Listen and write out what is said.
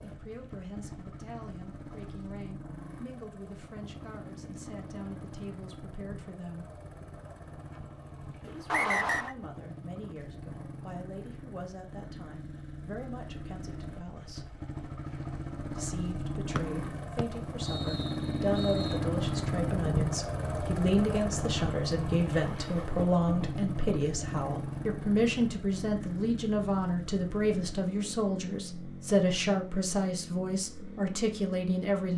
A Preoperahensible battalion, breaking rank, mingled with the French guards and sat down at the tables prepared for them. It was related to my mother many years ago by a lady who was at that time very much of Kensington Palace. Deceived, betrayed, fainting for supper, done out of the delicious tripe and onions, he leaned against the shutters and gave vent to a prolonged and piteous howl. "Your permission to present the Legion of Honor to the bravest of your soldiers," said a sharp, precise voice, articulating every